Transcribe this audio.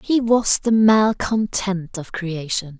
He was the malcontent of creation.